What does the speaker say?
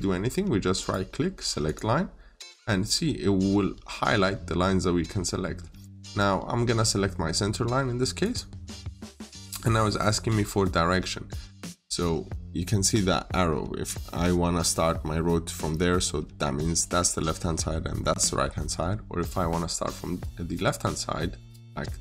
do anything. We just right click, select line, and see it will highlight the lines that we can select. Now I'm gonna select my center line in this case, and now it's asking me for direction. So you can see that arrow. If I want to start my road from there, so that means that's the left hand side and that's the right hand side. Or if I want to start from the left hand side, like